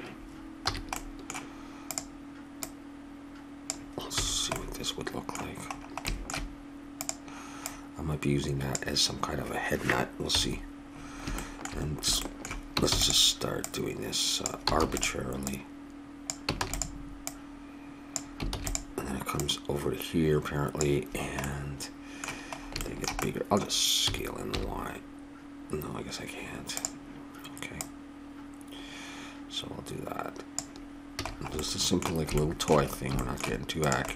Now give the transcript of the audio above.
Let's see what this would look like. I might be using that as some kind of a head nut. We'll see. And let's just start doing this arbitrarily. And then it comes over to here apparently, and they get bigger. I'll just scale in the Y. No, I guess I can't. Okay. So I'll do that. Just a simple like little toy thing. We're not getting too accurate.